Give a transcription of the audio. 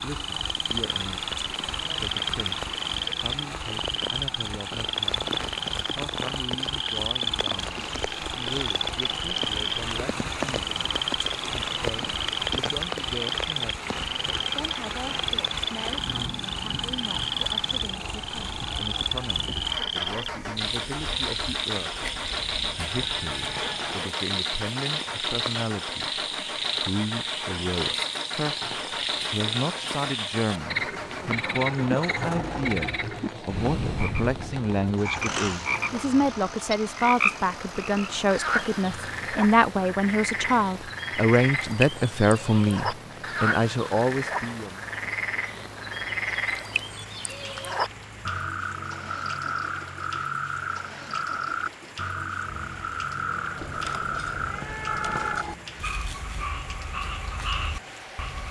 Listen, Your Honor, said the prince, suddenly taking Anna Pavlovna's hand, for some reason drawing it down. Really, you appreciate them less than anything. And so, you don't deserve to have them. 刚才的是 Mary an astronomer, there was the immovability of the earth. A history, that is the independence of personality. Green the rose. First, he has not studied German, can form no idea of what a perplexing language it is. Mrs. Medlock had said his father's back had begun to show its crookedness in that way when he was a child. Arrange that affair for me, and I shall always be your...